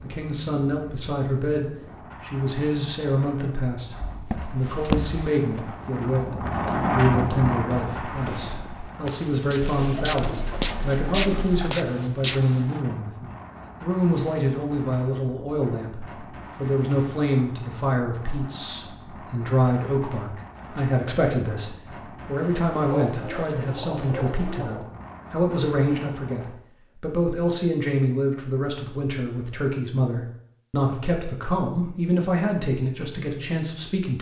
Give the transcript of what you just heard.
The king's son knelt beside her bed. She was his ere a month had passed, and the cold sea-maiden he had wed grew a tender wife fast. Elsie was very fond of ballads, and I could hardly please her better than by bringing a new one with me. The room was lighted only by a little oil lamp, for there was no flame to the fire of peats and dried oak bark. I had expected this, for every time I went I tried to have something to repeat to them. How it was arranged I forget, but both Elsie and Jamie lived for the rest of the winter with Turkey's mother. Not have kept the comb, even if I had taken it just to get a chance of speaking